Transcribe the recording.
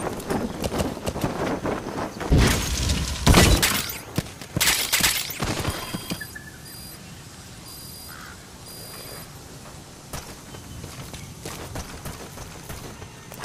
(no speech)